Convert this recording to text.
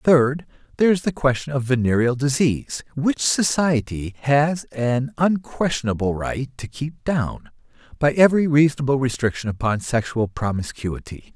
Third, there's the question of venereal disease, which society has an unquestionable right to keep down by every reasonable restriction upon sexual promiscuity.